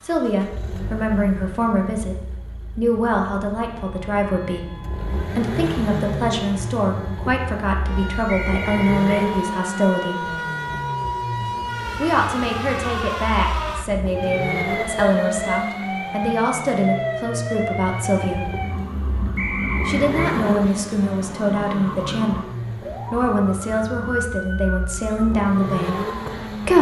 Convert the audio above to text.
Sylvia, remembering her former visit, knew well how delightful the drive would be, and thinking of the pleasure in store, quite forgot to be troubled by Eleanor Mayhew's hostility. "We ought to make her take it back," said Mayberry, as Eleanor stopped, and they all stood in a close group about Sylvia. She did not know when the schooner was towed out into the channel, nor when the sails were hoisted and they went sailing down the bay.